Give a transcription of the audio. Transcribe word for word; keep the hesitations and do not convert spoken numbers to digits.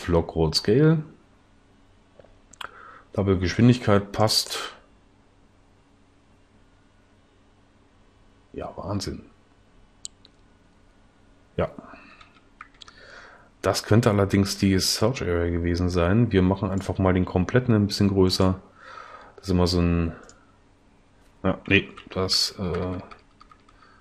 Flock Rot Scale. Double Geschwindigkeit passt. Ja, Wahnsinn. Ja. Das könnte allerdings die Search Area gewesen sein. Wir machen einfach mal den kompletten ein bisschen größer. Das ist immer so ein... Ja, nee, das... Äh